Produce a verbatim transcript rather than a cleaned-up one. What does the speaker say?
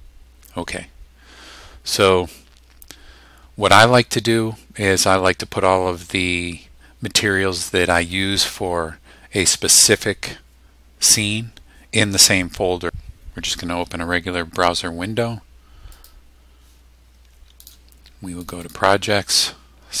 Okay, so what I like to do is I like to put all of the materials that I use for a specific scene in the same folder. We're just going to open a regular browser window. We will go to Projects,